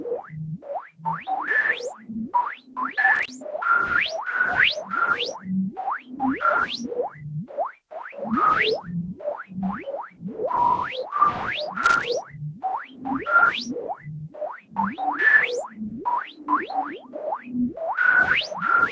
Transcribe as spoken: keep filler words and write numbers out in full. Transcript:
(no speech)